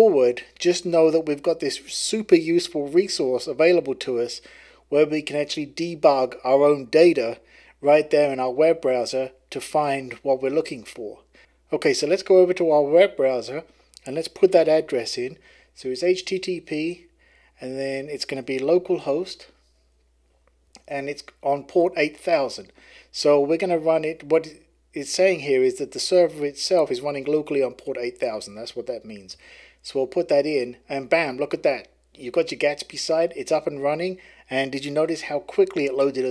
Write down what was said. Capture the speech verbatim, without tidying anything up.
forward, just know that we've got this super useful resource available to us where we can actually debug our own data right there in our web browser to find what we're looking for. Okay, so let's go over to our web browser and let's put that address in. So it's H T T P and then it's going to be localhost and it's on port eight thousand. So we're going to run it. What it's saying here is that the server itself is running locally on port eight thousand. That's what that means. So we'll put that in and bam, look at that. You've got your Gatsby site, it's up and running, and did you notice how quickly it loaded